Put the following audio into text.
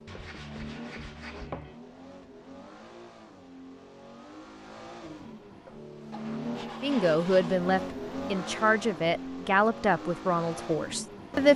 Bingo, who had been left in charge of it, galloped up with Ronald's horse.